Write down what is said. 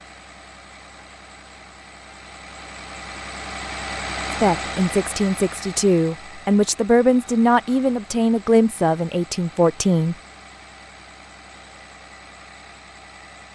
Theft in 1662, and which the Bourbons did not even obtain a glimpse of in 1814.